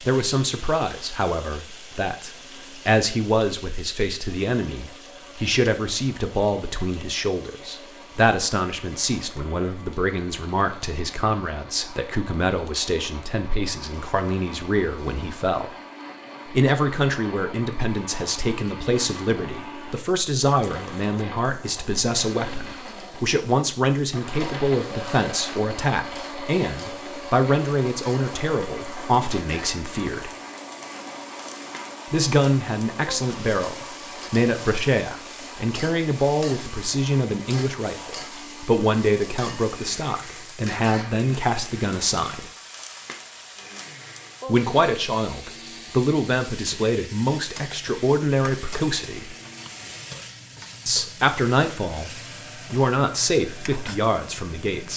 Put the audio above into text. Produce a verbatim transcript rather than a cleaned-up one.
There was some surprise, however, that, as he was with his face to the enemy, he should have received a ball between his shoulders. That astonishment ceased when one of the brigands remarked to his comrades that Cucumetto was stationed ten paces in Carlini's rear when he fell. In every country where independence has taken the place of liberty, the first desire of a manly heart is to possess a weapon, which at once renders him capable of defense or attack, and, by rendering its owner terrible, often makes him feared. This gun had an excellent barrel, made at Brescia, and carrying a ball with the precision of an English rifle. But one day the Count broke the stock, and had then cast the gun aside. When quite a child, the little Vampa displayed a most extraordinary precocity. After nightfall, you are not safe fifty yards from the gates.